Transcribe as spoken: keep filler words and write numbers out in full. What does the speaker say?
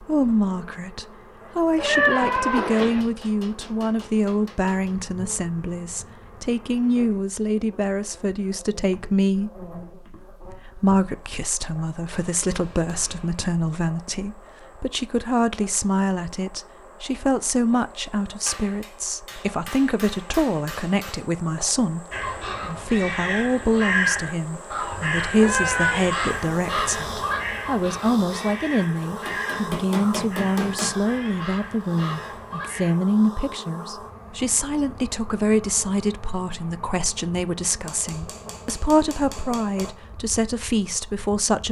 Oh, Margaret, how I should like to be going with you to one of the old Barrington assemblies, taking you as Lady Beresford used to take me." Margaret kissed her mother for this little burst of maternal vanity, but she could hardly smile at it. She felt so much out of spirits. "If I think of it at all, I connect it with my son, and feel how all belongs to him, and that his is the head that directs it." I was almost like an inmate who began to wander slowly about the room, examining the pictures. She silently took a very decided part in the question they were discussing, as part of her pride to set a feast before such